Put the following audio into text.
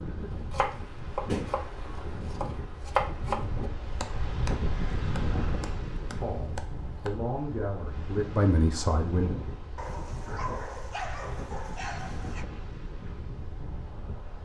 Hall, a long gallery lit by many side windows.